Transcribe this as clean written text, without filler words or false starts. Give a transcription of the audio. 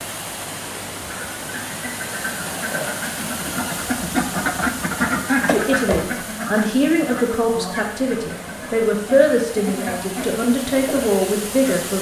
To Italy, and hearing of the Pope's captivity, they were further stimulated to undertake the war with vigour for